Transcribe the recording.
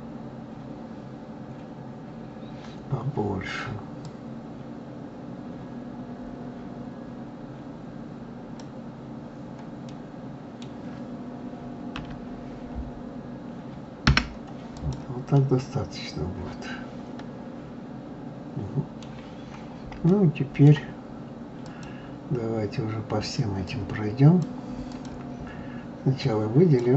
побольше. Вот так достаточно будет. Ну и теперь давайте уже по всем этим пройдем. Сначала выделим.